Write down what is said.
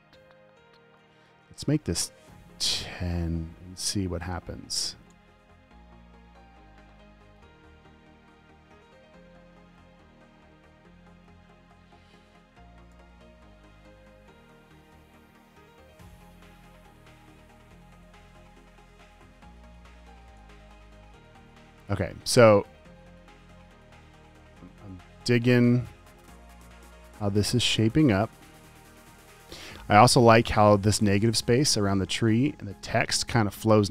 Let's make this 10 and see what happens. Okay, so I'm digging how this is shaping up. I also like how this negative space around the tree and the text kind of flows